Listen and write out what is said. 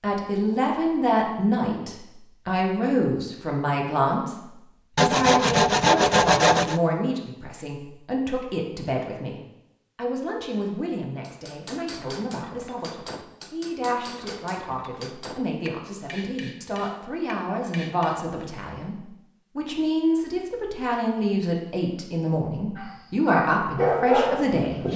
At 11 that night I rose from my glance, as I would have done if I wanted more needle pressing, and took it to bed with me. I was lunching with William next day, and I told him about the subaltern. He dashed at it light-heartedly and made the answer 17. Start 3 hours in advance of the battalion, which means that if the battalion leaves at 8 in the morning, you are up and fresh of the day.